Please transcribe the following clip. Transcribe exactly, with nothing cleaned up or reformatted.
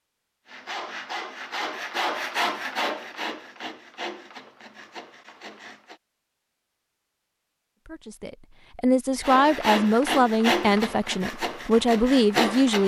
Purchased it and is described as most loving and affectionate, which I believe is usually